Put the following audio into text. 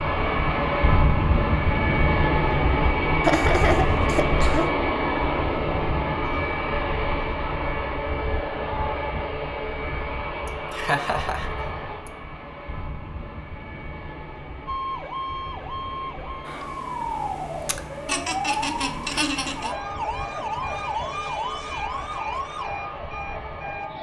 (no speech)